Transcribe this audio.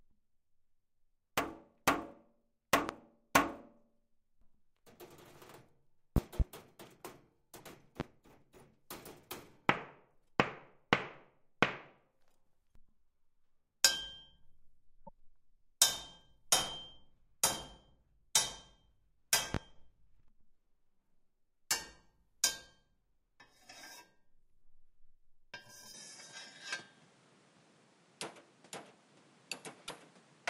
(no speech)